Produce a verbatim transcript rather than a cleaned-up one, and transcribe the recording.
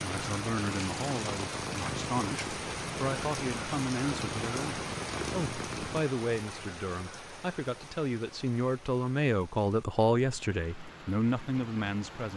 As I learned it in the hall, I was not astonished, for I thought he had come in answer to their order. Oh, by the way, Mister Durham, I forgot to tell you that Signor Tolomeo called at the hall yesterday. Know nothing of the man's presence.